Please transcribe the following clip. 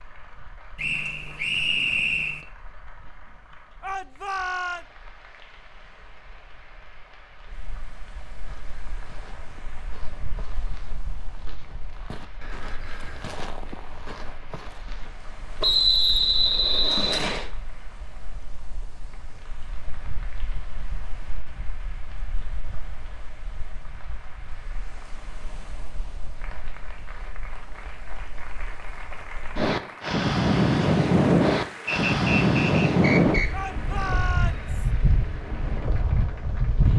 Advance!